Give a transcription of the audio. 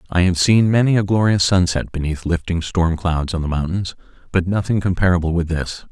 I have seen many a glorious sunset beneath lifting storm clouds on the mountains, but nothing comparable with this.